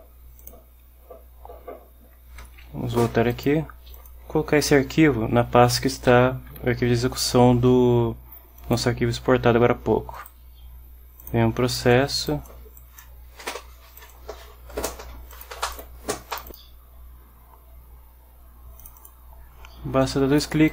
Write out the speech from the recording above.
Vamos voltar aqui, colocar esse arquivo na pasta que está o arquivo de execução do nosso arquivo exportado agora há pouco. Vem um processo. Basta dar 2 cliques.